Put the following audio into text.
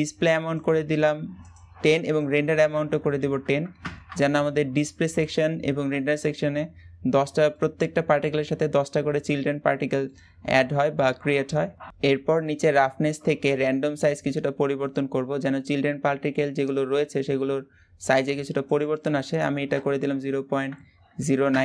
Display amount করে দিলাম 10 এবং রেন্ডার অ্যামাউন্টও করে দেব 10, যেন আমাদের ডিসপ্লে সেকশন এবং রেন্ডার সেকশনে 10টা প্রত্যেকটা পার্টিকেলের সাথে 10টা করে চিলড্রেন পার্টিকেল অ্যাড হয় বা ক্রিয়েট হয়। এরপর নিচে রাফনেস থেকে র্যান্ডম সাইজ কিছুটা পরিবর্তন করব, যেন চিলড্রেন পার্টিকেল যেগুলো রয়েছে সেগুলোর সাইজে কিছুটা পরিবর্তন আসে। আমি এটা করে দিলাম 0.09